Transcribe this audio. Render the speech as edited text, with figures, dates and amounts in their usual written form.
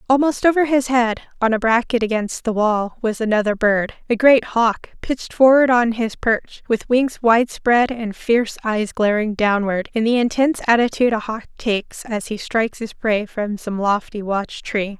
Almost over his head, on a bracket against the wall, was another bird, a great hawk, pitched forward on his perch, with wings widespread and fierce eyes glaring downward, in the intense attitude a hawk takes as he strikes his prey from some lofty watch tree.